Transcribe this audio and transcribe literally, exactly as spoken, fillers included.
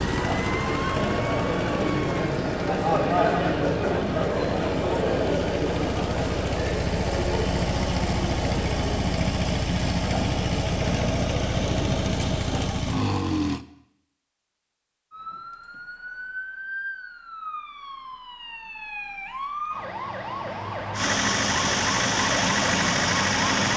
(no speech)